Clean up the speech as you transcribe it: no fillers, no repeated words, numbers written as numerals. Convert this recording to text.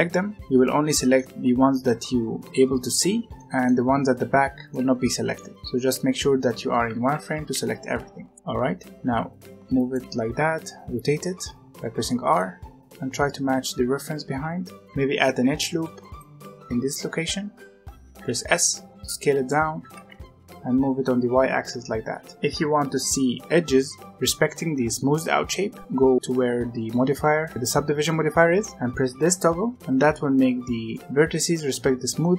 select them, you will only select the ones that you are able to see, and the ones at the back will not be selected. So just make sure that you are in wireframe to select everything. Alright, now move it like that, rotate it by pressing R, and try to match the reference behind. Maybe add an edge loop in this location. Press S, scale it down, and move it on the y-axis like that. If you want to see edges respecting the smoothed out shape, go to where the modifier, the subdivision modifier is, and press this toggle, and that will make the vertices respect the smooth